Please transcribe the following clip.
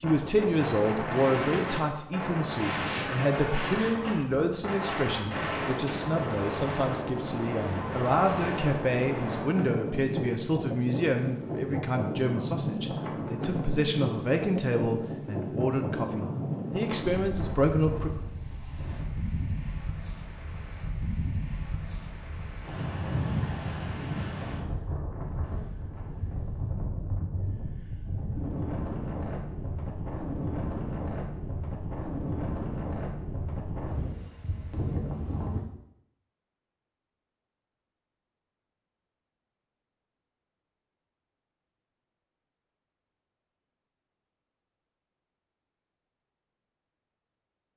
He was 10 years old, wore a very tight Eton suit, and had the peculiarly loathsome expression which a snub-nose sometimes gives to the young. Arrived at a cafe whose window appeared to be a sort of museum of every kind of German sausage, they took possession of a vacant table and ordered coffee. The experiment was broken off